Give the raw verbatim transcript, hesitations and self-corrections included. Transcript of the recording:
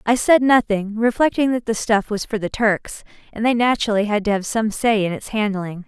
I said nothing, reflecting that the stuff was for the Turks, and they naturally had to have some say in its handling.